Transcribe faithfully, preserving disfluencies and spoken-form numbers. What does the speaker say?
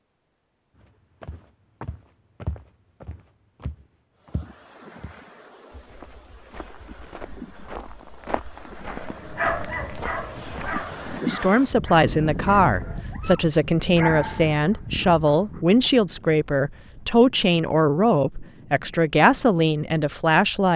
Storm supplies in the car, such as a container of sand, shovel, windshield scraper, tow chain or rope, extra gasoline, and a flashlight.